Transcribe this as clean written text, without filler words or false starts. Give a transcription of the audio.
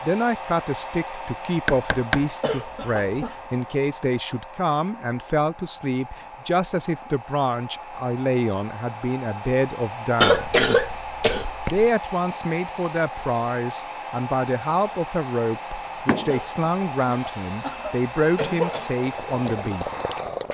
Then I cut a stick to keep off the beasts of prey, in case they should come, and fell to sleep just as if the branch I lay on had been a bed of down. They at once made for their prize, and by the help of a rope which they slung round him, they brought him safe on the beach.